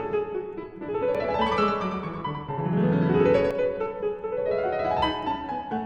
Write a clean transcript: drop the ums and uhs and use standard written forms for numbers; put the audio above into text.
(no speech)